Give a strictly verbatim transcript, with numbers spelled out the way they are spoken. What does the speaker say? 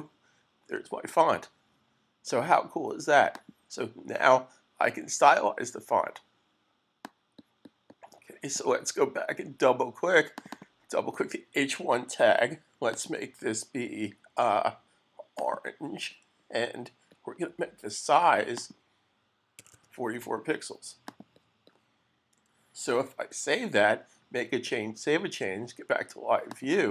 there's my font. So how cool is that? So now I can stylize the font. Okay, so let's go back and double click. Double click the H one tag. Let's make this be uh, orange. And we're going to make the size forty-four pixels. So if I save that, make a change, save a change, get back to live view.